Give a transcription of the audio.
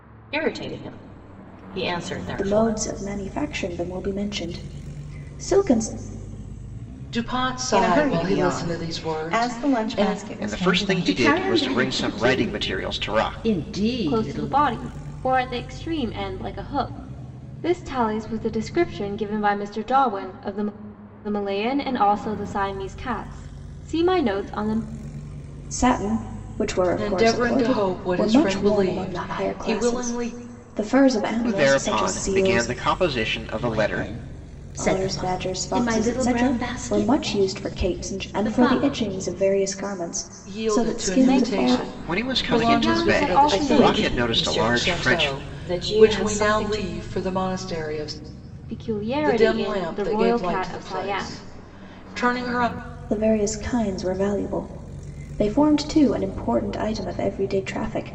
irritated him. He answered, therefore, the modes of manufacturing them will be mentioned. DuPont sighed while he listened to these words. As the lunch basket and the first thing he did was to bring some writing materials to Rock. Indeed. Close to the body, or at the extreme end like a hook. This tallies with the description given by Mr. Darwin of the Malayan and also the Siamese cats. See my notes on them. Satin, which were, of course, endeavoring to hope what his friend believed, he willingly... The furs of animals such as seals, began the composition of a letter. Otters, badgers, foxes, etc. were much used for capes and for the etchings of various garments, so that skin of the fur... When he was coming into his bed, Rock had noticed a large French... which we now leave for the monastery of the dim lamp that gave light to the place. Turning her up... The various kinds were valuable. They formed, too, an important item of everyday traffic.